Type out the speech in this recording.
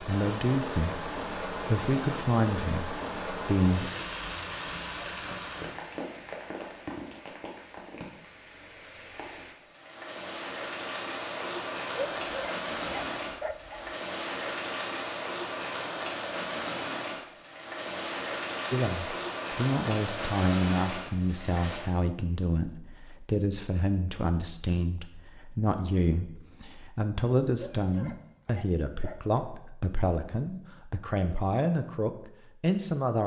And I do think if we could find him, then do not waste time in asking yourself how he can do it. That is for him to understand, not you. Until it is done, I heard a picklock, a pelican, a crampiron, a crook, and some other